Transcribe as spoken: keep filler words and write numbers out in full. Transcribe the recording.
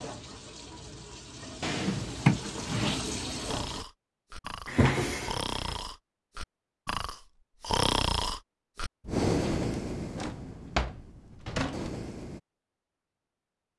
(no speech)